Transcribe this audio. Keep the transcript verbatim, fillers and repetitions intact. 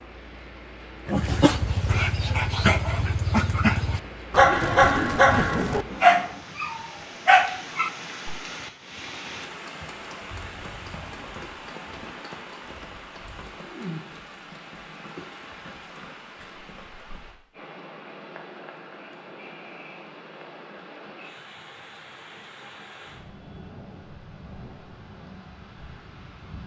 (no speech)